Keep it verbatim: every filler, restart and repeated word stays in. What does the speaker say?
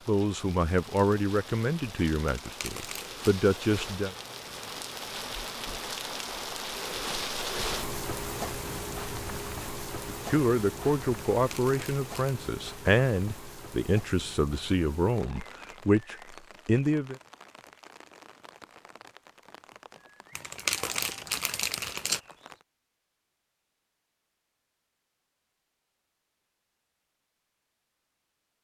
those whom I have already recommended to your majesty, the Duchess de... secure the cordial cooperation of Francis and the interests of the See of Rome, which, in the event...